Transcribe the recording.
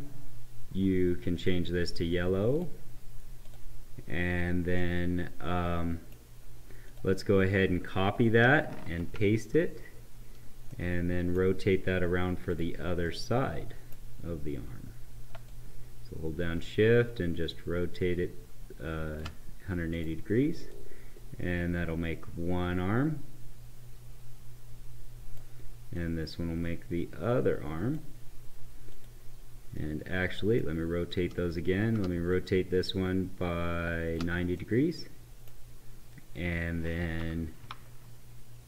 you can change this to yellow, and then let's go ahead and copy that and paste it, and then rotate that around for the other side of the arm. So hold down Shift and just rotate it 180 degrees, and that'll make one arm, and this one will make the other arm. And actually, let me rotate those again. Let me rotate this one by 90 degrees, and then